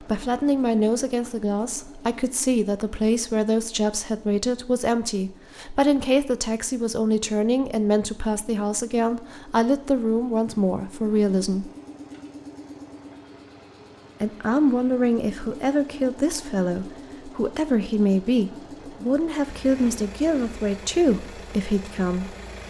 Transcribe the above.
By flattening my nose against the glass, I could see that the place where those chaps had waited was empty, but in case the taxi was only turning and meant to pass the house again, I lit the room once more for realism. And I'm wondering if whoever killed this fellow, whoever he may be, wouldn't have killed Mr. Gilverthwaite too, if he'd come.